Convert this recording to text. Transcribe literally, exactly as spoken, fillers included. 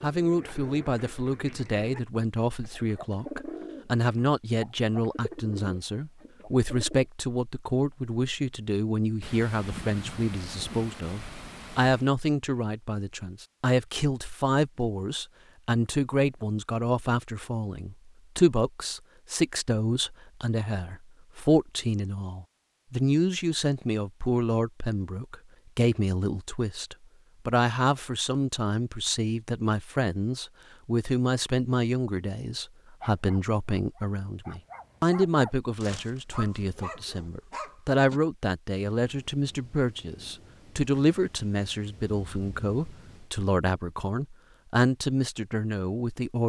Having wrote fully by the felucca today that went off at three o'clock, and have not yet General Acton's answer, with respect to what the court would wish you to do when you hear how the French fleet is disposed of, I have nothing to write by the trans. I have killed five boars, and two great ones got off after falling, two bucks, six does, and a hare, fourteen in all. The news you sent me of poor Lord Pembroke gave me a little twist, but I have for some time perceived that my friends, with whom I spent my younger days, have been dropping around me. I find in my book of letters, twentieth of December, that I wrote that day a letter to Mister Burgess, to deliver to Messrs Biddulph and Co., to Lord Abercorn, and to Mister Durnow with the order